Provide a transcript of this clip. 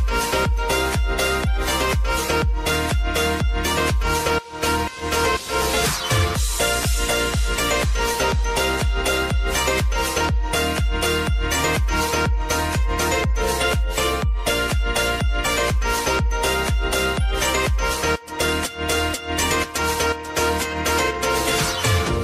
(no speech)